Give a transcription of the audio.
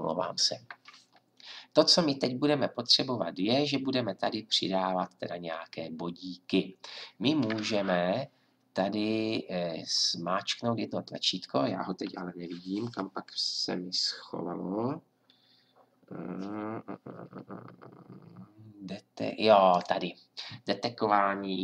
Omlouvám se. To, co my teď budeme potřebovat, je, že budeme tady přidávat teda nějaké bodíky. My můžeme tady zmáčknout jedno tlačítko, já ho teď ale nevidím, kam pak se mi schovalo. Jo, tady. Detekování